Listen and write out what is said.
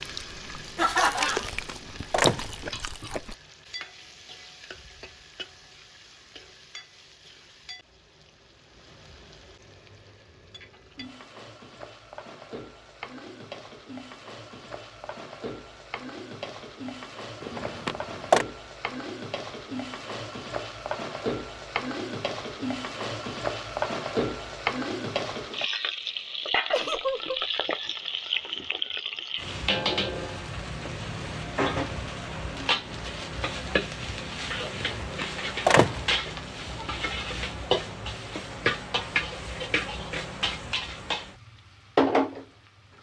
(no speech)